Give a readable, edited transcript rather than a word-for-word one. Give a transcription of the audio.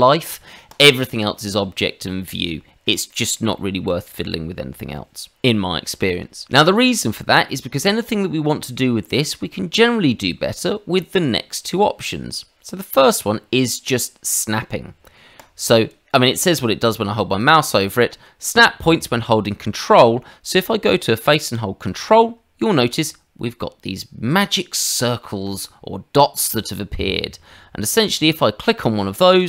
life. Everything else is object and view. It's just not really worth fiddling with anything else, in my experience. Now, the reason for that is because anything that we want to do with this, we can generally do better with the next two options. So the first one is just snapping. So, I mean, it says what it does when I hold my mouse over it. Snap points when holding Control. So if I go to a face and hold Control, you'll notice we've got these magic circles or dots that have appeared. And essentially, if I click on one of those,